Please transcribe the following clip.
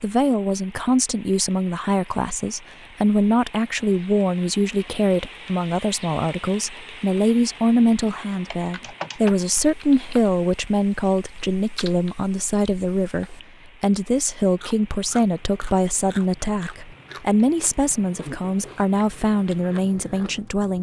The veil was in constant use among the higher classes, and when not actually worn was usually carried, among other small articles, in a lady's ornamental handbag. There was a certain hill which men called Janiculum on the side of the river, and this hill King Porsena took by a sudden attack, and many specimens of combs are now found in the remains of ancient dwellings.